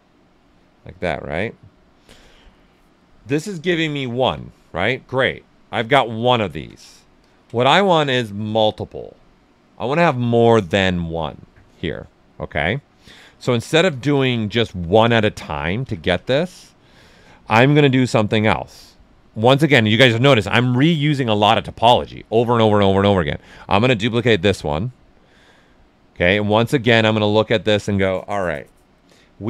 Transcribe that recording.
Like that, right? This is giving me 1, right? Great. I've got 1 of these. What I want is multiple. I want to have more than 1 here, okay? So instead of doing just 1 at a time to get this, I'm going to do something else. Once again, you guys have noticed I'm reusing a lot of topology over and over and over and over again. I'm going to duplicate this one. Okay, and once again, I'm going to look at this and go, all right.